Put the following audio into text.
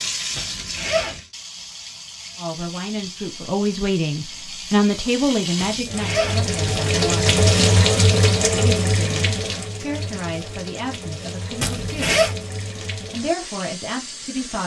All where wine and fruit were always waiting, and on the table lay the magic knife, characterized by the absence of a physical spirit, and therefore is apt to be thought